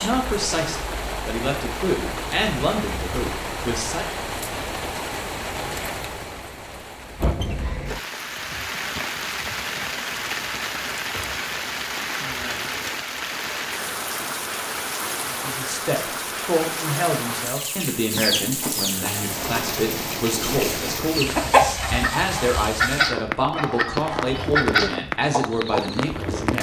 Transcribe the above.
How precisely that he left a clue, and London to boot, with such... Step fought and held himself into the American when the man who clasped it was cold as ice, and as their eyes met, that abominable cough laid hold of the man, as it were by the nape of his neck.